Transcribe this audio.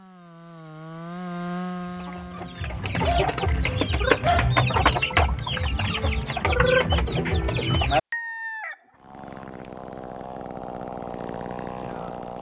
(no speech)